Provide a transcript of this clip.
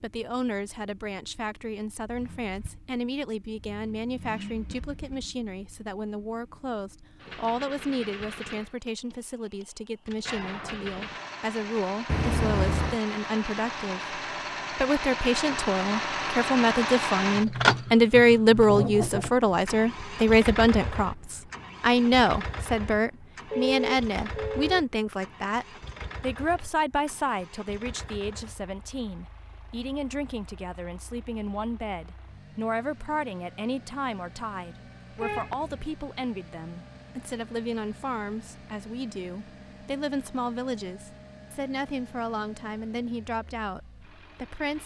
but the owners had a branch factory in southern France and immediately began manufacturing duplicate machinery so that when the war closed, all that was needed was the transportation facilities to get the machinery to Lille. As a rule, the soil is thin and unproductive, but with their patient toil, careful methods of farming, and a very liberal use of fertilizer, they raise abundant crops. "I know," said Bert. "Me and Edna, we done things like that." They grew up side by side till they reached the age of 17, eating and drinking together and sleeping in one bed, nor ever parting at any time or tide, wherefore all the people envied them. Instead of living on farms, as we do, they live in small villages. Said nothing for a long time, and then he dropped out. The prince